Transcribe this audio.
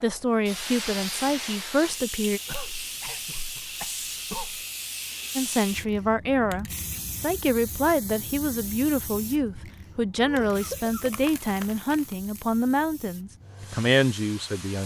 The story of Cupid and Psyche first appeared in century of our era. Psyche replied that he was a beautiful youth who generally spent the daytime in hunting upon the mountains. "Command you," said the young